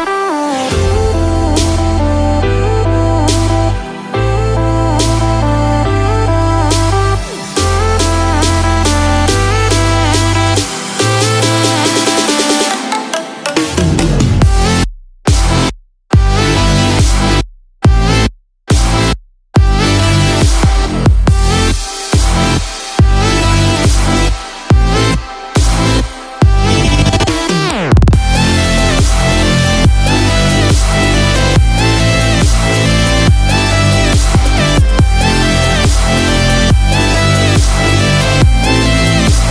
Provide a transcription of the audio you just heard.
(no speech)